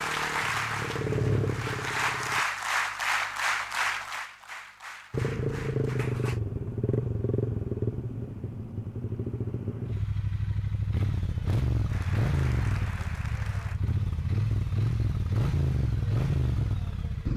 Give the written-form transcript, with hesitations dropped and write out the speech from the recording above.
(no speech)